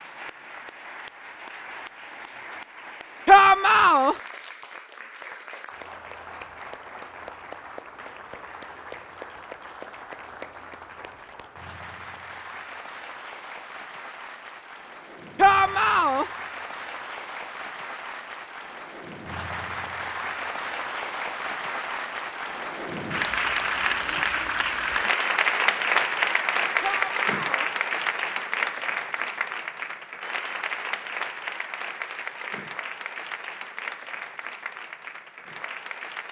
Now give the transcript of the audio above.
Come on! Come on!